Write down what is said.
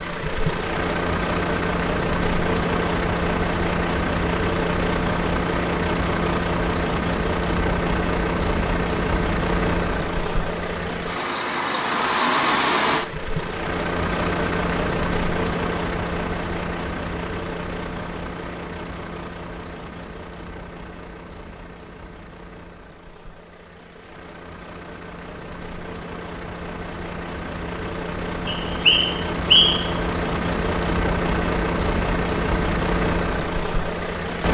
(no speech)